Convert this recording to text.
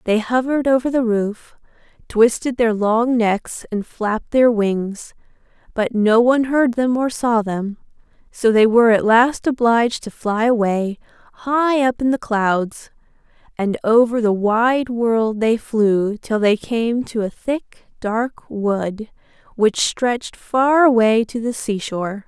They hovered over the roof, twisted their long necks and flapped their wings, but no one heard them or saw them, so they were at last obliged to fly away, high up in the clouds, and over the wide world they flew till they came to a thick, dark wood, which stretched far away to the seashore.